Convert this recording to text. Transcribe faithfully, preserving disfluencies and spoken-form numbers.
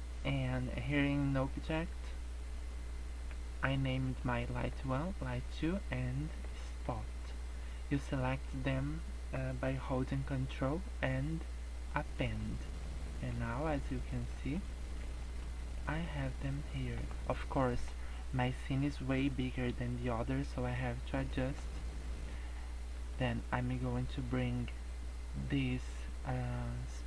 And here in Object I named my light one, light two and spot. You select them uh, by holding Control and append. And now, as you can see, I have them here. Of course, my scene is way bigger than the others, so I have to adjust. Then I'm going to bring this uh,